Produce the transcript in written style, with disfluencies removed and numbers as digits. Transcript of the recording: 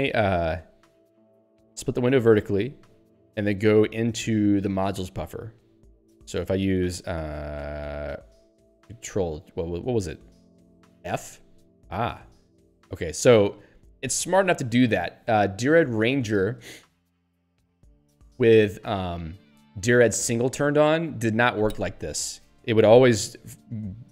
split the window vertically and then go into the modules buffer. So if I use Control, what was it? F? Ah, okay. So it's smart enough to do that. Dired Ranger with Dired single turned on did not work like this. It would always